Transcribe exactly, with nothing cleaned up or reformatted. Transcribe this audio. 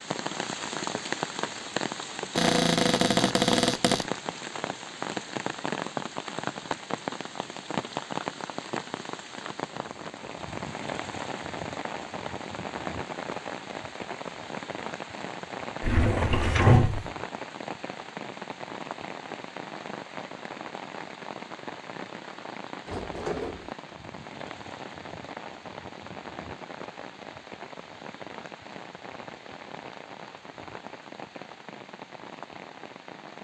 (no speech)